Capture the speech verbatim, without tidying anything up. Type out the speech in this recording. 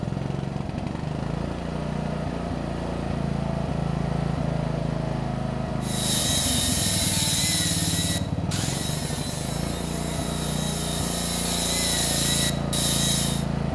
(no speech)